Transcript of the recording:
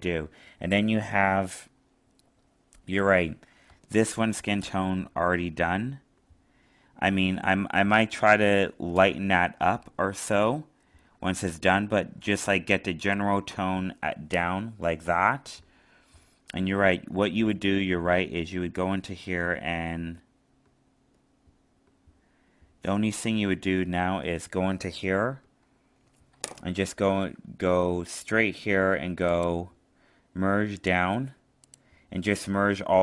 do. And then you have, you're right, this one skin tone already done. I mean, I might try to lighten that up or so once it's done, but just like get the general tone down like that. And you're right, what you would do, you're right, is you would go into here, and the only thing you would do now is go into here and just go straight here and go merge down and just merge all